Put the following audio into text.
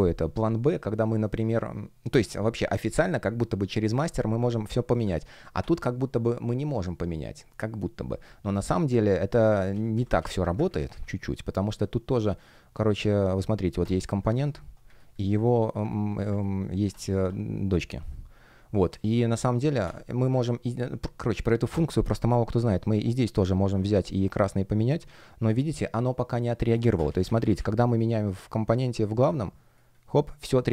Это план Б, когда мы, например, то есть вообще официально, как будто бы через мастер мы можем все поменять, а тут как будто бы мы не можем поменять, как будто бы. Но на самом деле это не так все работает чуть-чуть, потому что тут тоже, короче, вы смотрите, вот есть компонент, и его есть дочки. Вот, и на самом деле мы можем, короче, про эту функцию просто мало кто знает, мы и здесь тоже можем взять и красный поменять, но видите, оно пока не отреагировало. То есть смотрите, когда мы меняем в компоненте в главном, хоп, все отреагировало.